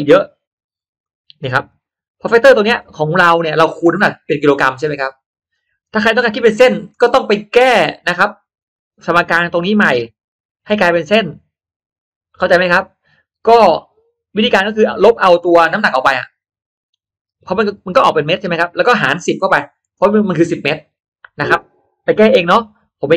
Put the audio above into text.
เยอะนี่ครับพอแฟกเตอร์ตัวนี้ของเราเนี่ยเราคูณน้ำหนักเป็นกิโลกรัมใช่ไหมครับถ้าใครต้องการคิดเป็นเส้นก็ต้องไปแก้นะครับสมการตรงนี้ใหม่ให้กลายเป็นเส้นเข้าใจไหมครับก็วิธีการก็คือลบเอาตัวน้ำหนักออกไปเพราะมันก็ออกเป็นเม็ดใช่ไหมครับแล้วก็หาร10เข้าไปเพราะมันคือ10 เม็ดนะครับไปแก้เองเนาะผมไป